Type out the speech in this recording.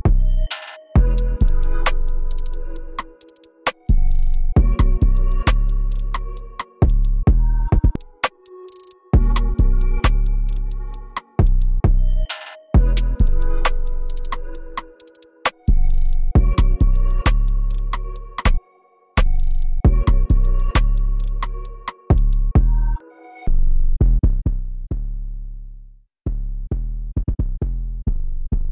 (no speech)